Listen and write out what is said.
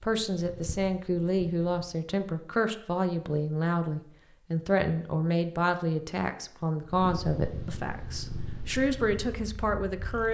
Persons at the Sand Coulee who lost their temper cursed volubly and loudly, and threatened or made bodily attacks upon the cause of it. The facts. Shrewsbury took his part with a courage